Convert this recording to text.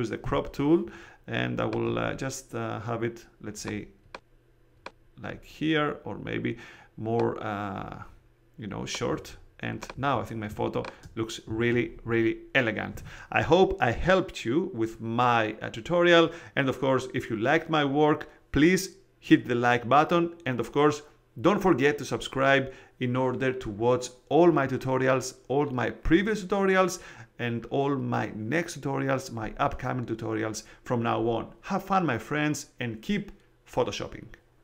use the crop tool, and I will just have it, let's say, like here, or maybe more, you know, short. And now I think my photo looks really, really elegant. I hope I helped you with my tutorial. And of course, if you liked my work, please hit the like button. And of course, don't forget to subscribe in order to watch all my tutorials, all my previous tutorials, and all my next tutorials, my upcoming tutorials from now on. Have fun, my friends, and keep photoshopping.